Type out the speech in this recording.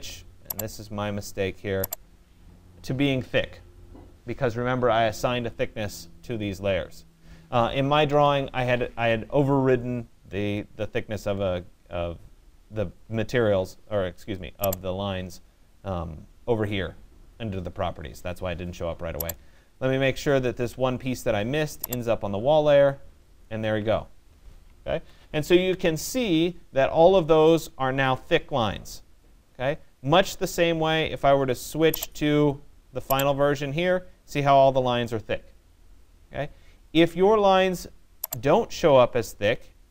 and this is my mistake here, to being thick. Because remember, I assigned a thickness to these layers. In my drawing, I had overridden the thickness of the materials, or excuse me, of the lines over here under the properties. That's why it didn't show up right away. Let me make sure that this one piece that I missed ends up on the wall layer, and there we go. Okay? And so you can see that all of those are now thick lines. Okay? Much the same way if I were to switch to the final version here, see how all the lines are thick. Okay? If your lines don't show up as thick,